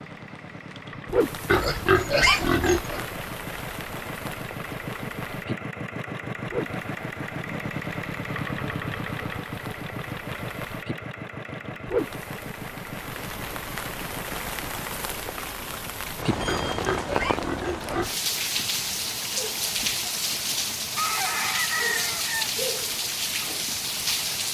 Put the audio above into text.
(no speech)